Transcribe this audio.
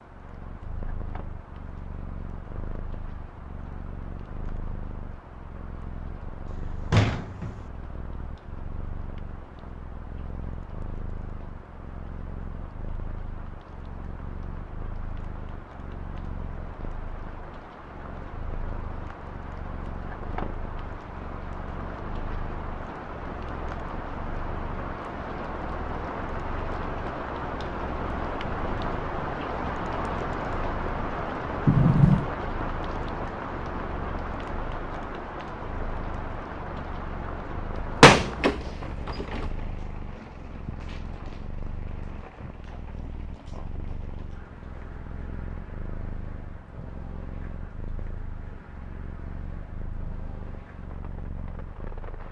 (no speech)